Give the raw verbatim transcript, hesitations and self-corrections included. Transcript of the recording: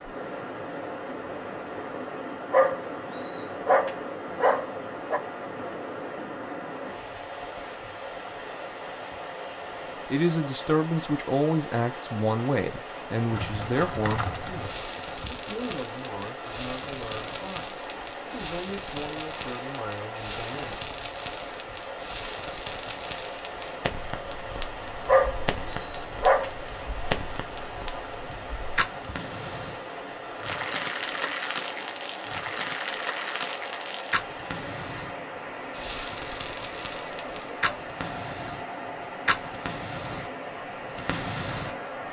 It is a disturbance which always acts one way, and which is therefore... The moon of Mars is not a large spot. It is only twenty or thirty miles in diameter.